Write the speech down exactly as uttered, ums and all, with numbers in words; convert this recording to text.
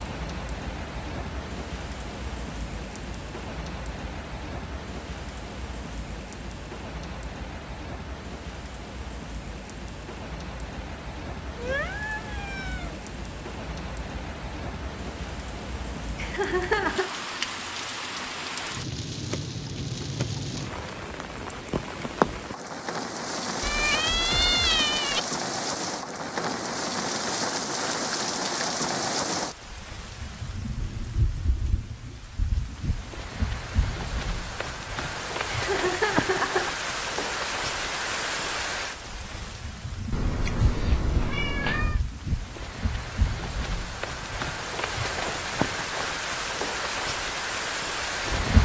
(no speech)